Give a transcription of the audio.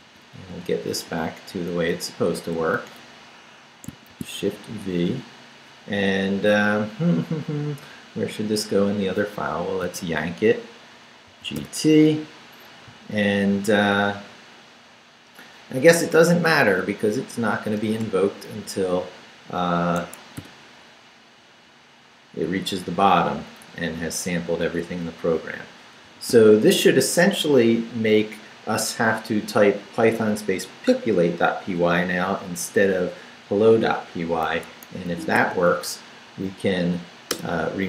And we'll get this back to the way it's supposed to work. Shift V. And where should this go in the other file? Well, let's yank it. GT. And I guess it doesn't matter because it's not going to be invoked until it reaches the bottom and has sampled everything in the program. So this should essentially make us have to type Python space pipulate.py now instead of hello.py, and if that works, we can